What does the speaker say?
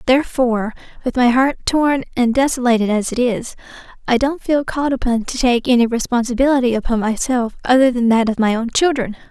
Therefore, with my heart torn and desolated as it is, I don't feel called upon to take any responsibility upon myself other than that of my own children.